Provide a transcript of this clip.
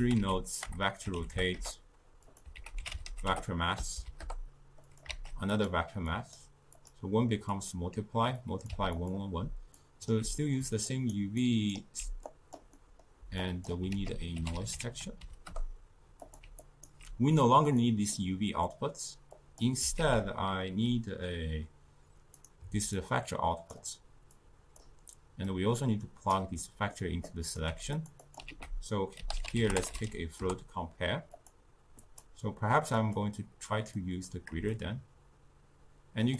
3 nodes, vector rotate, vector mass, another vector mass. So 1 becomes multiply 1, 1, 1. So still use the same UV, and we need a noise texture. We no longer need these UV outputs. Instead, I need this factor output. And we also need to plug this factor into the selection. So here, let's pick a float compare. So perhaps I'm going to try to use the greater than. And you